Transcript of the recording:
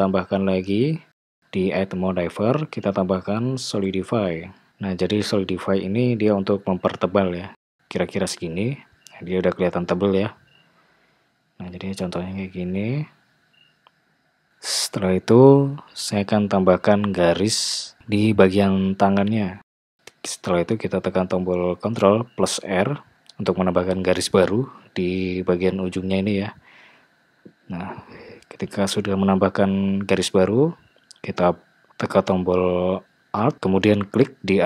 Tambahkan lagi di Add Modifier, kita tambahkan Solidify. Nah, jadi Solidify ini dia untuk mempertebal ya, kira-kira segini. Nah, dia udah kelihatan tebal ya. Nah, jadi contohnya kayak gini. Setelah itu saya akan tambahkan garis di bagian tangannya. Setelah itu kita tekan tombol Ctrl plus R untuk menambahkan garis baru di bagian ujungnya ini ya. Nah, ketika sudah menambahkan garis baru, kita tekan tombol Alt, kemudian klik di